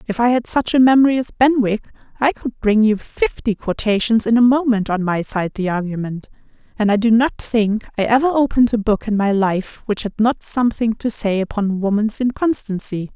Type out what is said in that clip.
If I had such a memory as Benwick, I could bring you 50 quotations in a moment on my side the argument. And I do not think I ever opened a book in my life which had not something to say upon woman's inconstancy.